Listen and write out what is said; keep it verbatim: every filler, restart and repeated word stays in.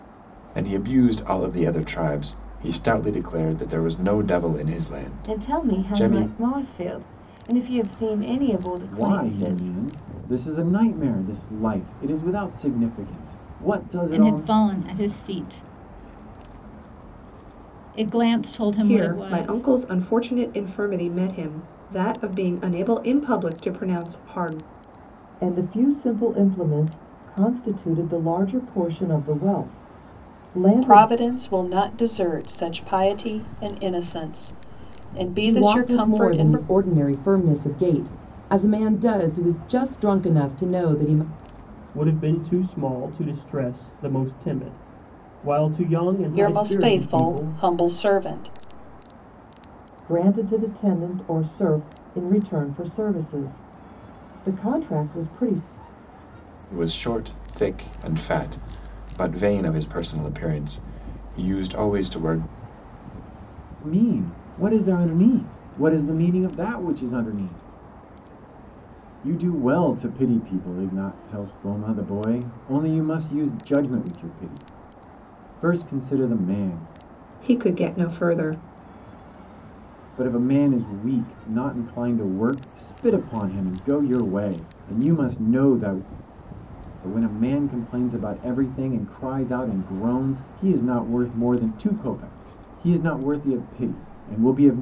And he abused all of the other tribes. He stoutly declared that there was no devil in his land. And tell me how Jemmy, you like Marsfield, and if you have seen any of old acquaintances. Why, this is a nightmare, this life. It is without significance. What does it and all... And had fallen at his feet. A glance told him Here, what it was. My uncle's unfortunate infirmity met him, that of being unable in public to pronounce hard. And a few simple implements constituted the larger portion of the wealth. Land Providence will not desert such piety and innocence, and be this your comfort more than his ordinary firmness of gait, as a man does who is just drunk enough to know that he would have been too small to distress the most timid, while to young and your most faithful, people, humble servant, granted to dependent or serf in return for services. The contract was pretty. He was short, thick, and fat, but vain of his personal appearance. He used always to wear... Mean? What is there underneath? What is the meaning of that which is underneath? You do well to pity people, Ignat tells Foma the boy, only you must use judgment with your pity. First consider the man. He could get no further. But if a man is weak, not inclined to work, spit upon him and go your way, and you must know that But when a man complains about everything and cries out and groans, he is not worth more than two kopecks. He is not worthy of pity, and will be of